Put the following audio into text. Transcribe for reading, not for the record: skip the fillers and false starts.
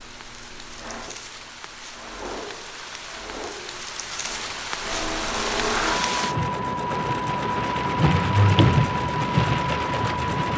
(no speech)